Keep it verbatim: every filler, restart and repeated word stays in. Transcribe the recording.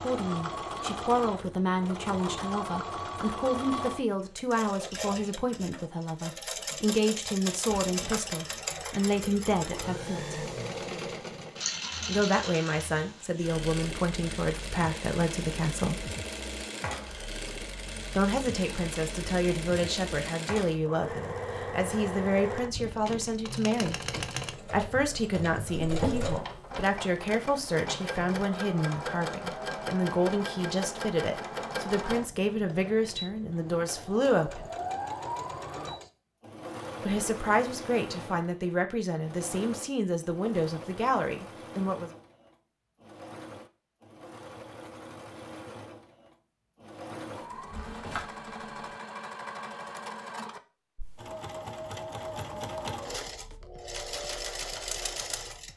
Accordingly, she quarrelled with the man who challenged her lover, and called him to the field two hours before his appointment with her lover, engaged him with sword and pistol, and laid him dead at her feet. "Go that way, my son," said the old woman, pointing towards the path that led to the castle. "Don't hesitate, princess, to tell your devoted shepherd how dearly you love him, as he is the very prince your father sent you to marry. At first he could not see any keyhole, but after a careful search he found one hidden in the carving, and the golden key just fitted it, so the prince gave it a vigorous turn and the doors flew open. But his surprise was great to find that they represented the same scenes as the windows of the gallery, and what was